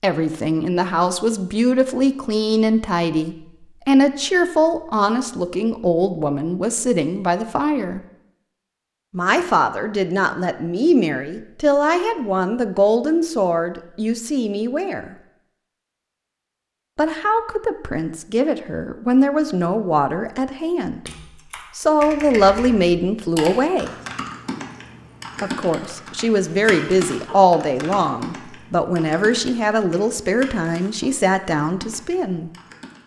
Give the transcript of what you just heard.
Everything in the house was beautifully clean and tidy, and a cheerful, honest-looking old woman was sitting by the fire. My father did not let me marry till I had won the golden sword you see me wear. But how could the prince give it her when there was no water at hand? So the lovely maiden flew away. Of course, she was very busy all day long, but whenever she had a little spare time, she sat down to spin.